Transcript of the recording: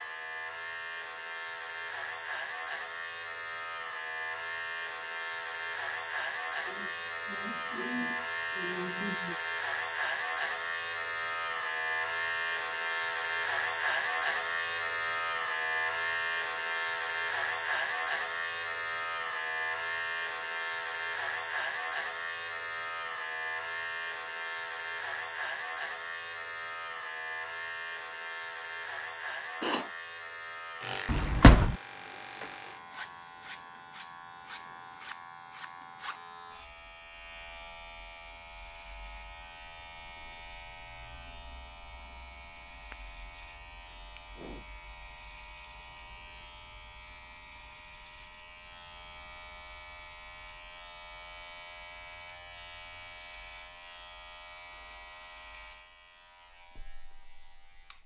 (no speech)